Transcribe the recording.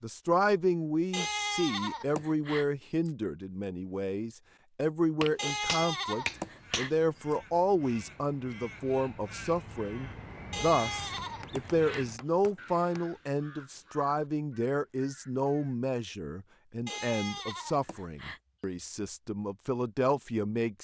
The striving we see everywhere hindered in many ways, everywhere in conflict, and therefore always under the form of suffering. Thus, if there is no final end of striving, there is no measure and end of suffering. The system of Philadelphia makes